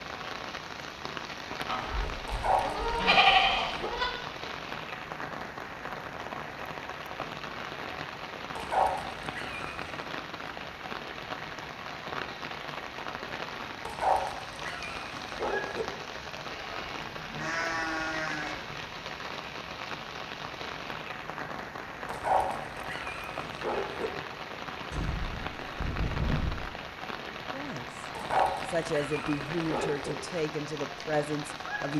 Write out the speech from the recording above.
Such as it behooved her to take into the presence of the